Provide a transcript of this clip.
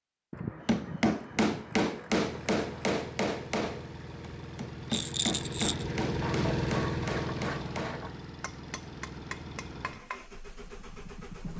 (no speech)